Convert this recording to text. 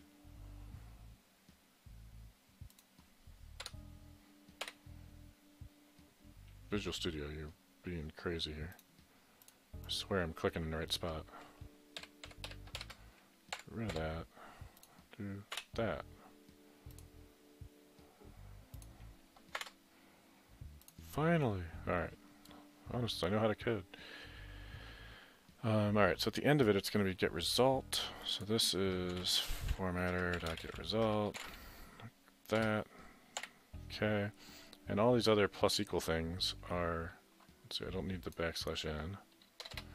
Visual Studio, you're being crazy here. I swear I'm clicking in the right spot. Get rid of that. Do that. Finally! Alright. Honestly, I know how to code. Alright, so at the end of it, it's going to be get result. So this is formatter.get result. Like that. Okay. And all these other plus equal things are, let's see, I don't need the \n.